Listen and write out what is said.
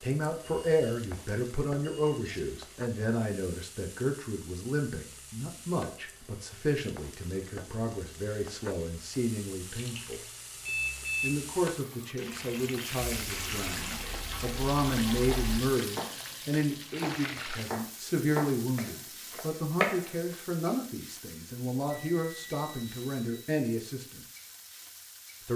Came out for air, you'd better put on your overshoes. And then I noticed that Gertrude was limping, not much, but sufficiently to make her progress very slow and seemingly painful. In the course of the chase, a little child was drowned. A Brahmin maiden murdered, and an aged peasant severely wounded. But the hunter cares for none of these things and will not hear of stopping to render any assistance.